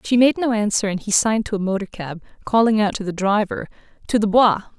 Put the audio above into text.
She made no answer, and he signed to a motor cab, calling out to the driver, "To the Bois!"